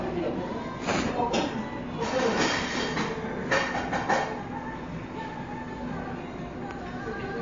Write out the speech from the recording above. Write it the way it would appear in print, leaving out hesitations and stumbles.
(no speech)